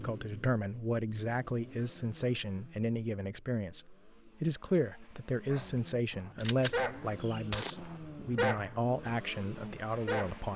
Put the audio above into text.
difficult to determine what exactly is sensation in any given experience. It is clear that there is sensation unless, like Leibniz, we deny all action of the outer world upon